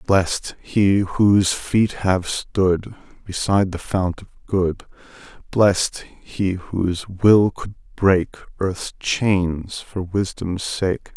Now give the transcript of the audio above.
Blessed he whose feet have stood beside the fount of good. Blessed he whose will could break earth's chains for wisdom's sake.